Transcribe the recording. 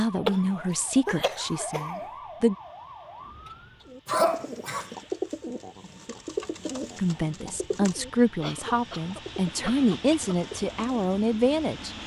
Now that we know her secret, she said. Circumvent this unscrupulous Hopkins and turn the incident to our own advantage.